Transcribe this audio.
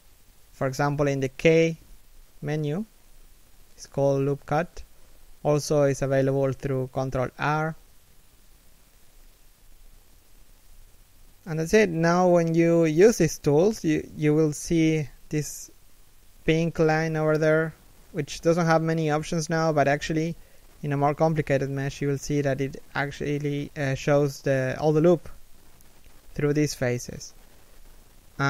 For example, in the K menu, it's called loop cut. Also is available through Ctrl-R. And that's it. Now when you use these tools, you will see this pink line over there, which doesn't have many options now, but actually in a more complicated mesh you will see that it actually shows all the loop through these phases.